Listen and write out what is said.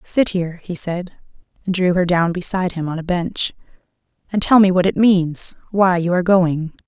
"Sit here," he said, and drew her down beside him on a bench. "And tell me what it means, why you are going."